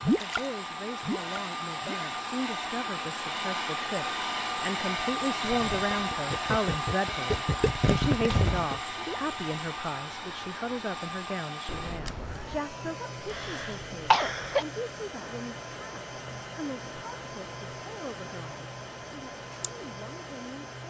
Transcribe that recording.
The boys racing along in advance soon discovered this successful trick, and completely swarmed around her, howling dreadfully, as she hastened off, happy in her prize, which she huddled up in her gown as she ran. "Jasper, what pictures they take! And do see that woman's cap, and those top coats with hair over her eyes, and that tiny white and neat